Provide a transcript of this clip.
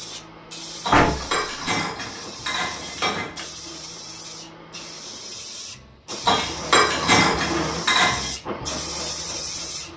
(no speech)